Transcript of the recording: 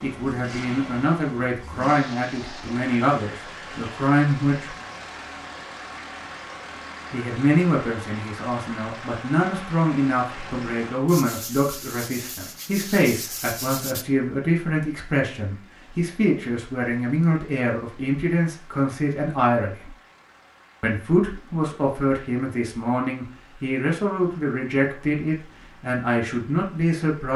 it would have been another great crime added to many others. The crime which he had many weapons in his arsenal, but none strong enough to break a woman's dogged resistance. His face at once assumed a different expression, his features wearing a mingled air of impudence, conceit and irony. When food was offered him this morning, he resolutely rejected it, and I should not be surprised